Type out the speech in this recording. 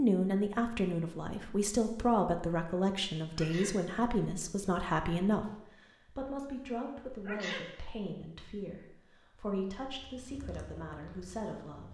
noon and the afternoon of life, we still throb at the recollection of days when happiness was not happy enough, but must be drugged with the relish of pain and fear. For he touched the secret of the matter who said of love,